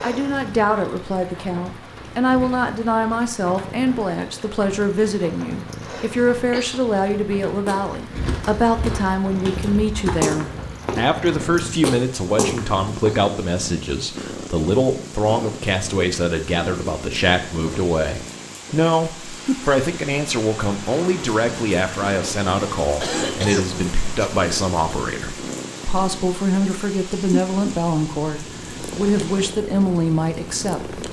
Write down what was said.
"I do not doubt it," replied the Count, "and I will not deny myself and Blanche the pleasure of visiting you, if your affairs should allow you to be at La Vallée, about the time when we can meet you there." After the first few minutes of watching Tom click out the messages, the little throng of castaways that had gathered about the shack moved away. No, for I think an answer will come only directly after I have sent out a call, and it has been picked up by some operator. Possible for him to forget the benevolent Valancourt. Would have wished that Emily might accept